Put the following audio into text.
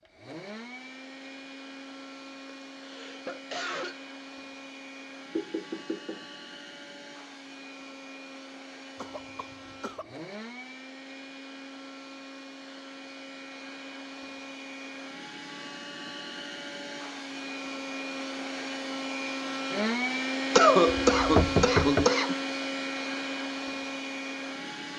(no speech)